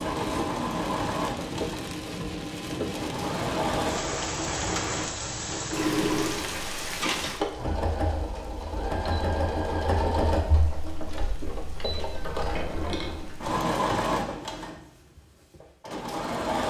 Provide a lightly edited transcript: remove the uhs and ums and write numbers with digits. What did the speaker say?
(no speech)